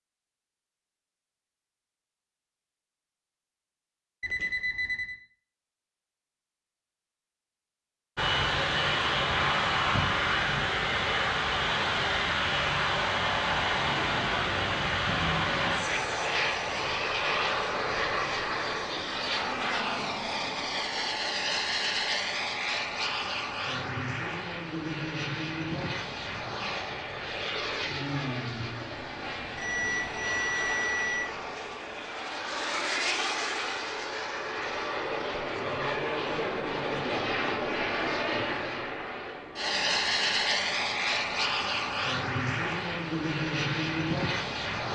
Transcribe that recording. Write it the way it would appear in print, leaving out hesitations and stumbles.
(no speech)